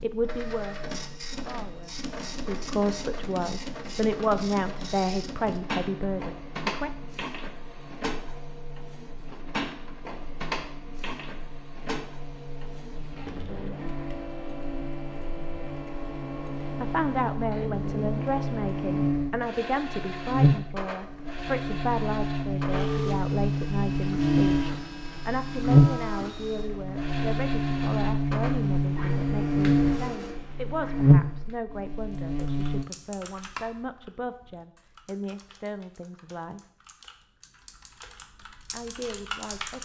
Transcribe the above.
It would be worse, far worse, to have caused such woe, than it was now to bear his present heavy burden. I found out Mary went to learn dressmaking, and I began to be frightened for her, for it's a bad life for a girl to be out late at night in the street. And after many an hour's weary work, they're ready to follow after any mother that makes her the same. It was, perhaps, no great wonder that she should prefer one so much above Jem in the external things of life. I deal with life